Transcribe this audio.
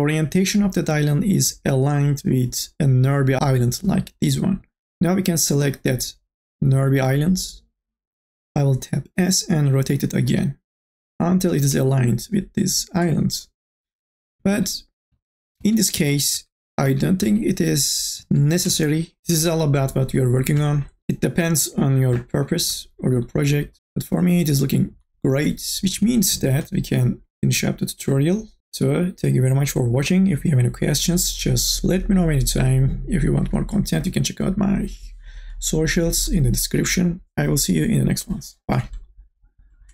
Orientation of that island is aligned with a nearby island like this one. Now we can select that nearby islands. I will tap S and rotate it again until it is aligned with this island. But in this case, I don't think it is necessary. This is all about what you're working on. It depends on your purpose or your project. But for me, it is looking great, which means that we can finish up the tutorial. So thank you very much for watching. If you have any questions, just let me know anytime. If you want more content, you can check out my socials in the description. I will see you in the next ones. Bye.